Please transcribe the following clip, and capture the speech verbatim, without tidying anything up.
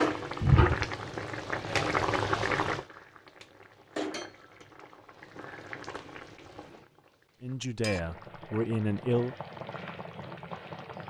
In Judea were in an ill